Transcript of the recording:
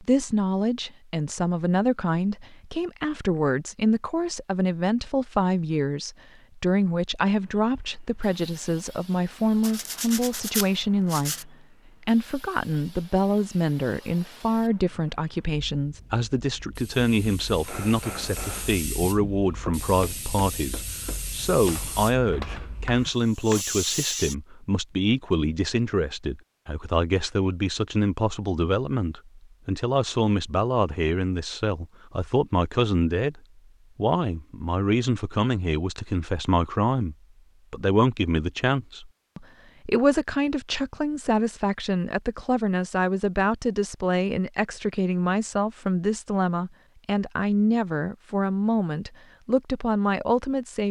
This knowledge, and some of another kind, came afterwards in the course of an eventful 5 years, during which I have dropped the prejudices of my former humble situation in life, and forgotten the bellows mender in far different occupations. As the district attorney himself could not accept a fee or reward from private parties, so, I urge, counsel employed to assist him must be equally disinterested. How could I guess there would be such an impossible development? Until I saw Miss Ballard here in this cell, I thought my cousin dead. Why, my reason for coming here was to confess my crime, but they won't give me the chance. It was a kind of chuckling satisfaction at the cleverness I was about to display in extricating myself from this dilemma, and I never for a moment looked upon my ultimate savior